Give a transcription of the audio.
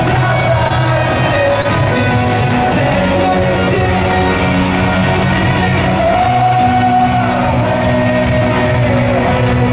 (no speech)